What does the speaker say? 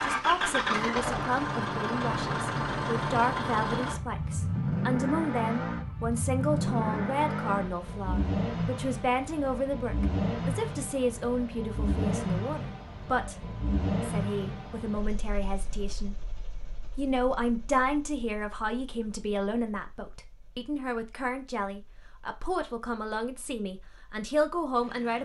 Just opposite me was a clump of green rushes with dark velvety spikes, and among them one single tall red cardinal flower, which was bending over the brook as if to see its own beautiful face in the water. "But," said he, with a momentary hesitation, "you know, I'm dying to hear of how you came to be alone in that boat, eating her with currant jelly. A poet will come along and see me, and he'll go home and write